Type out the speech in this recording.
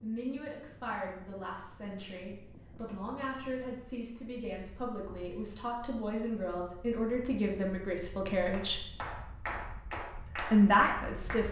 The minuet expired with the last century, but long after it had ceased to be danced publicly it was taught to boys and girls in order to give them a graceful carriage. And that was stiff